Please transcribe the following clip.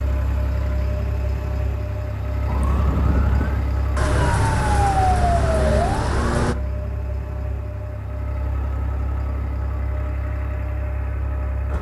(no speech)